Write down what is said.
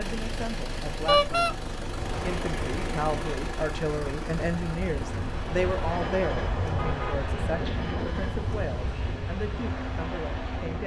Regiment Temple at Blackwood. Infantry, cavalry, artillery, and engineers, they were all there when King George II, the Prince of Wales, and the Duke of Cumberland came down.